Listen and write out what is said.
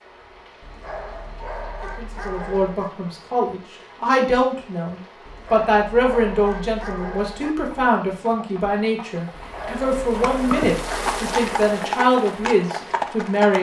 The principal of Lord Buckram's college. I don't know, but that reverend old gentleman was too profound a flunky by nature ever for 1 minute to think that a child of his could marry